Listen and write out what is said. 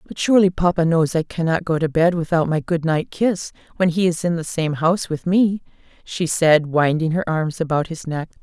But surely Papa knows I cannot go to bed without my good-night kiss when he is in the same house with me," she said, winding her arms about his neck.